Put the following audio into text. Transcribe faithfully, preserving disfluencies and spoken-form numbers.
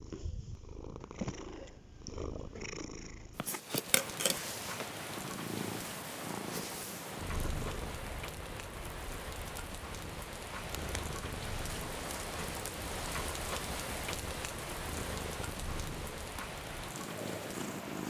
(no speech)